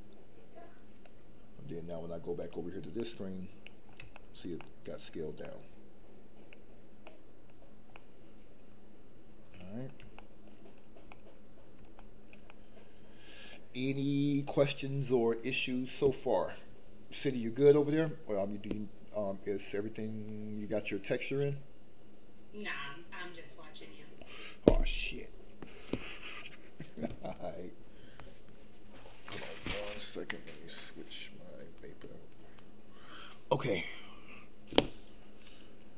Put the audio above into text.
And then now when I go back over here to this screen, see it got scaled down. Alright. Any questions or issues so far? Cindy, you good over there? Well, is everything, you got your texture in? Nah, I'm just watching you. Oh, shit. Alright. Hold on 1 second. Let me switch my paper. Okay.